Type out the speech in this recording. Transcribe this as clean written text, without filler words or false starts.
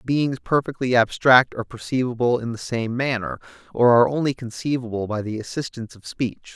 beings perfectly abstract or perceivable in the same manner, or are only conceivable by the assistance of speech,